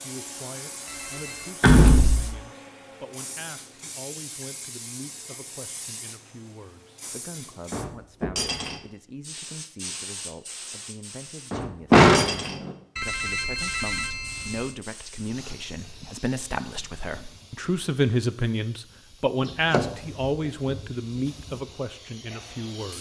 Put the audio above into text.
He was quiet, unobtrusive in his opinions, but when asked, he always went to the meat of a question in a few words. The Gun Club, once founded, it is easy to conceive the result of the inventive genius of her. But up to the present moment, no direct communication has been established with her. Intrusive in his opinions, but when asked, he always went to the meat of a question in a few words.